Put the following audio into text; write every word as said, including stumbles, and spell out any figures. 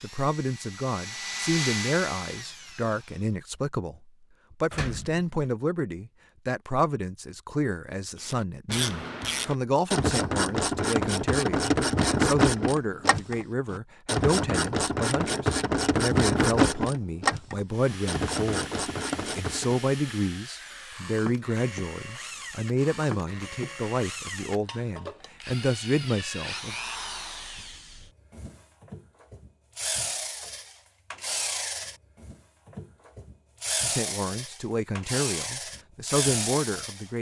The providence of God seemed in their eyes dark and inexplicable, but from the standpoint of liberty, that providence is clear as the sun at noon. From the Gulf of Saint Lawrence to Lake Ontario, the southern border of the great river had no tenants but hunters. Whenever it fell upon me, my blood ran cold. And so by degrees, very gradually, I made up my mind to take the life of the old man, and thus rid myself of Saint Lawrence to Lake Ontario, the southern border of the great